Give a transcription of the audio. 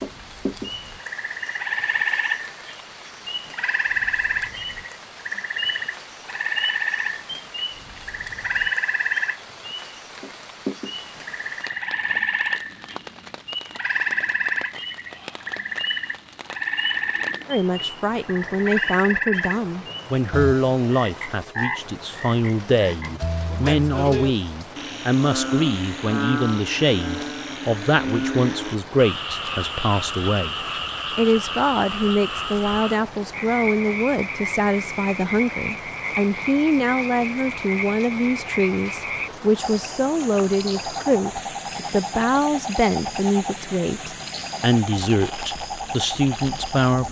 Very much frightened when they found her dumb. When her long life hath reached its final day, men are we, and must grieve when even the shade of that which once was great has passed away. It is God who makes the wild apples grow in the wood to satisfy the hungry, and he now led her to one of these trees, which was so loaded with fruit that the boughs bent beneath its weight. And desert, the student's bower